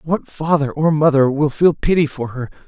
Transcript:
What father or mother will feel pity for her